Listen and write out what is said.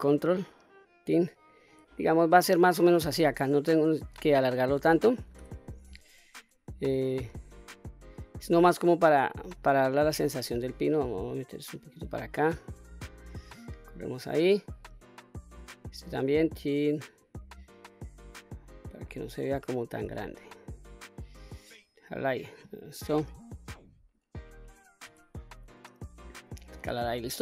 control, tin. Digamos, va a ser más o menos así acá, no tengo que alargarlo tanto. Es nomás como para dar la sensación del pino. Vamos a meter un poquito para acá. Corremos ahí. Este también, chin, para que no se vea como tan grande. Dejarla ahí. Listo. Escalar ahí, listo.